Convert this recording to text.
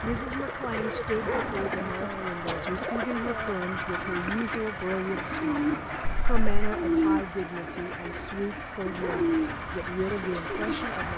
Mrs. McLane stood before the north windows, receiving her friends with her usual brilliant smile, her manner of high dignity and sweet cordiality, get rid of the impression of